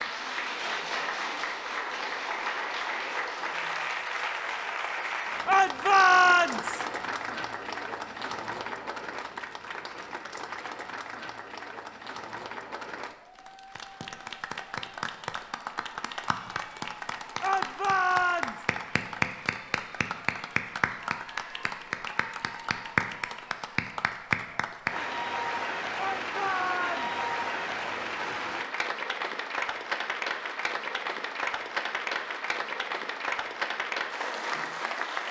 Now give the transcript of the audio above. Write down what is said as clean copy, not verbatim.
Advance!